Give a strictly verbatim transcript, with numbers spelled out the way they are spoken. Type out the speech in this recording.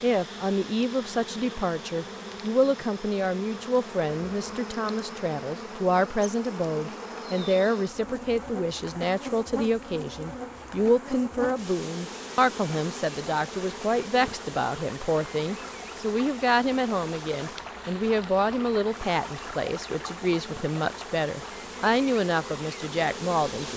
If, on the eve of such a departure, you will accompany our mutual friend, Mister Thomas Traddles, to our present abode, and there reciprocate the wishes natural to the occasion, you will confer a boon. Markleham said the doctor was quite vexed about him, poor thing, so we have got him at home again, and we have bought him a little patent place, which agrees with him much better. I knew enough of Mister Jack Maldon to